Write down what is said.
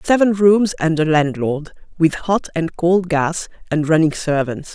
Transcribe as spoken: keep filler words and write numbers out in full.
seven rooms and a landlord, with hot and cold gas and running servants.